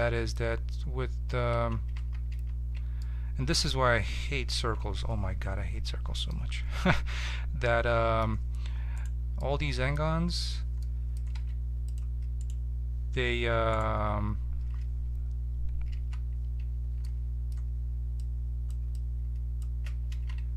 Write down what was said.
That is that with and this is why I hate circles. Oh my god, I hate circles so much. That all these n-gons, they